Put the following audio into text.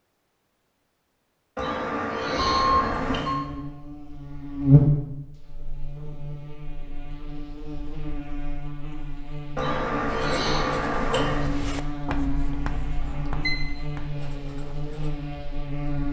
(no speech)